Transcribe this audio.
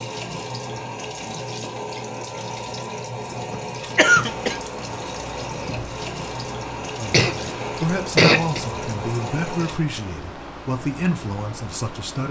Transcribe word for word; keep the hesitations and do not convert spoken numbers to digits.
Perhaps now also can be better appreciated what the influence of such a study